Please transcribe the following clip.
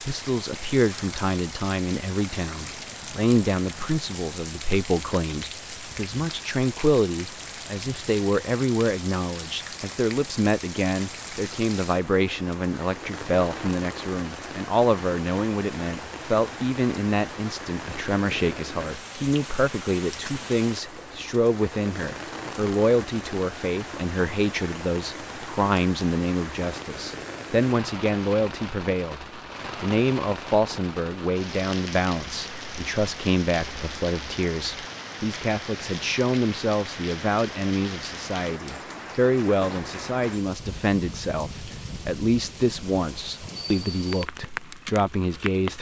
Pistols appeared from time to time in every town, laying down the principles of the papal claims with as much tranquillity as if they were everywhere acknowledged. As their lips met again, there came the vibration of an electric bell from the next room, and Oliver, knowing what it meant, felt even in that instant a tremor shake his heart. He knew perfectly that two things strove within her: her loyalty to her faith and her hatred of those crimes in the name of justice. Then once again loyalty prevailed. The name of Felsenburgh weighed down the balance, and trust came back with a flood of tears. These Catholics had shown themselves the avowed enemies of society. Very well, then society must defend itself, at least this once. That he looked, dropping his gaze